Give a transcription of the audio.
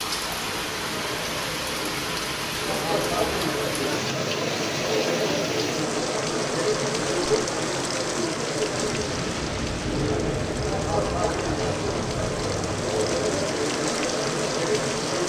(no speech)